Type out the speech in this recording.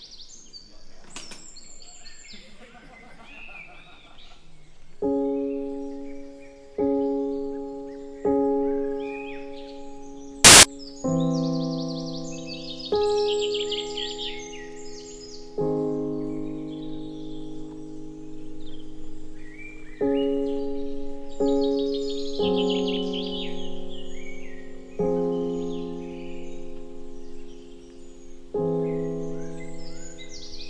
(no speech)